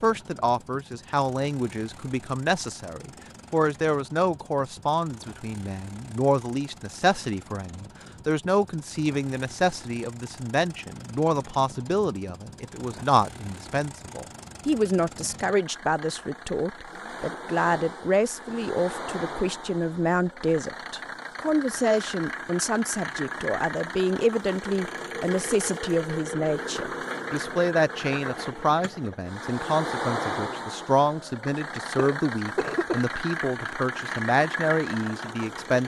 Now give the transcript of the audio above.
First it offers is how languages could become necessary, for as there was no correspondence between men, nor the least necessity for any, there is no conceiving the necessity of this invention, nor the possibility of it, if it was not indispensable. He was not discouraged by this retort, but glided gracefully off to the question of Mount Desert. Conversation on some subject or other being evidently a necessity of his nature. Display that chain of surprising events, in consequence of which the strong submitted to serve the weak, and the people to purchase imaginary ease at the expense